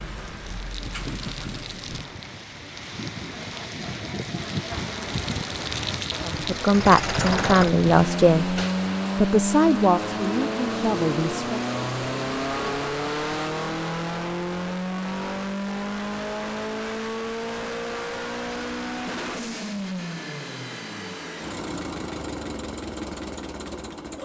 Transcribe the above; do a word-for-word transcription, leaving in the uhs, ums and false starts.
Had gone back to our family last year, but the sidewalks were neatly shoveled and swept.